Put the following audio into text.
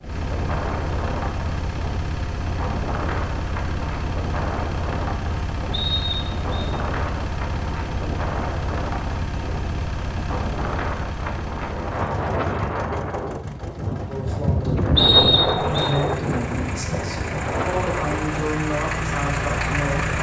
Ako, paano join na ako sa